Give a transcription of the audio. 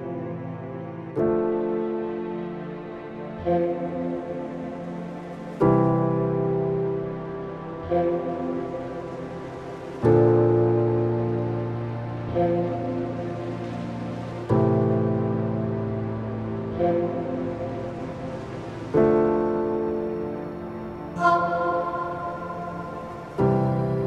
(no speech)